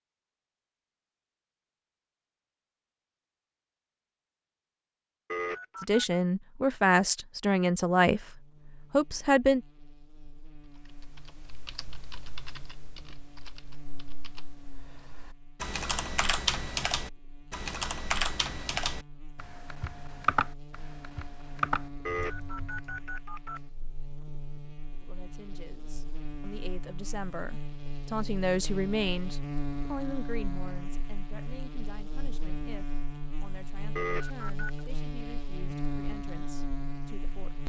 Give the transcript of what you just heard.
Edition were fast stirring into life. Hopes had been tinges on the 8th of December, taunting those who remained, calling them greenhorns, and threatening condign punishment if, on their triumphant return, they should be refused free entrance to the fort.